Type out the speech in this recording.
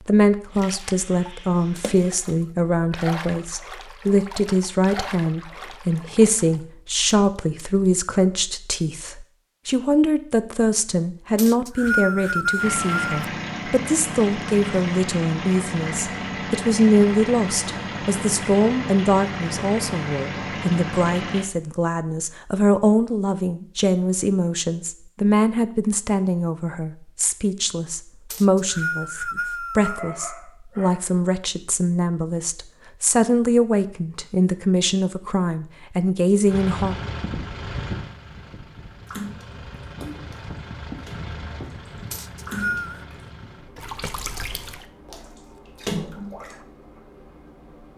The man clasped his left arm fiercely around her waist, lifted his right hand, and hissing sharply through his clenched teeth. She wondered that Thurston had not been there ready to receive her, but this thought gave her little uneasiness. It was nearly lost, as the storm and darkness also were, in the brightness and gladness of her own loving, generous emotions. The man had been standing over her, speechless, motionless, breathless, like some wretched somnambulist, suddenly awakened in the commission of a crime, and gazing in horror.